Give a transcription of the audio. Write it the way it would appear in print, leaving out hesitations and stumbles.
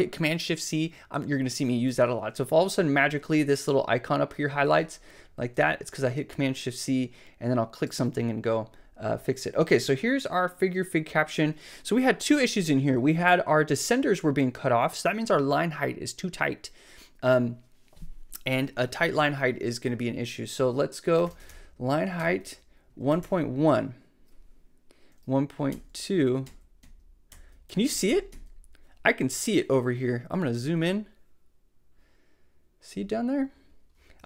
hit Command-Shift-C, you're going to see me use that a lot. So if all of a sudden magically this little icon up here highlights like that, it's because I hit Command-Shift-C and then I'll click something and go fix it. Okay, so here's our figure fig caption. So we had two issues in here. We had our descenders were being cut off. So that means our line height is too tight. And a tight line height is going to be an issue. So let's go line height 1.1, 1.2. Can you see it? I can see it over here. I'm going to zoom in. See it down there?